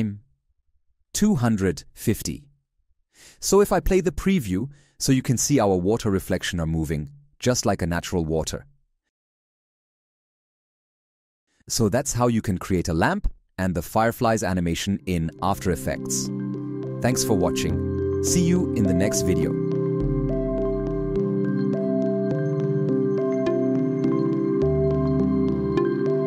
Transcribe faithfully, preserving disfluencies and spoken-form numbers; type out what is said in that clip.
two hundred fifty. So if I play the preview, so you can see our water reflection are moving, just like a natural water. So that's how you can create a lamp and the fireflies animation in After Effects. Thanks for watching. See you in the next video.